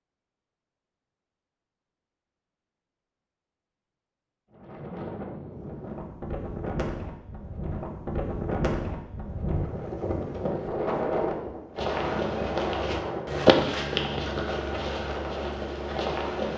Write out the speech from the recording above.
(no speech)